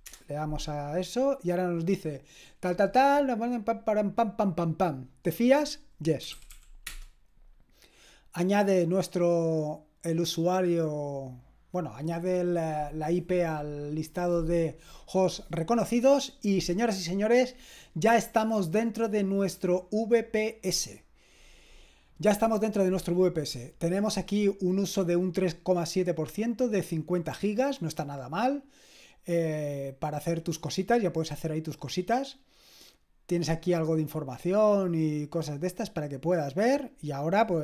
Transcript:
Le damos a eso y ahora nos dice tal, pam. ¿Te fías? Yes. Añade el usuario, bueno, añade la IP al listado de hosts reconocidos y, señoras y señores, ya estamos dentro de nuestro VPS. Tenemos aquí un uso de un 3,7% de 50 gigas, no está nada mal. Para hacer tus cositas, ya puedes hacer ahí tus cositas. Tienes aquí algo de información y cosas de estas para que puedas ver. Y ahora pues